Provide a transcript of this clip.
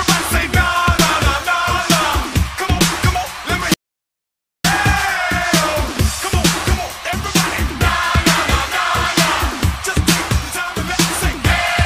(no speech)